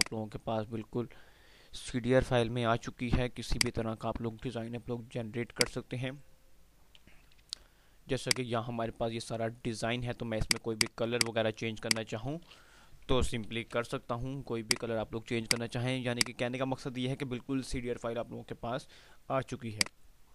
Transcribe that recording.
लोगों के पास बिल्कुल CDR फाइल में आ चुकी है। किसी भी तरह का आप लोग डिज़ाइन आप लोग जनरेट कर सकते हैं। जैसा कि यहाँ हमारे पास ये सारा डिज़ाइन है, तो मैं इसमें कोई भी कलर वगैरह चेंज करना चाहूँ तो सिंपली कर सकता हूँ। कोई भी कलर आप लोग चेंज करना चाहें, यानी कि कहने का मकसद ये है कि बिल्कुल CDR फाइल आप लोगों के पास आ चुकी है।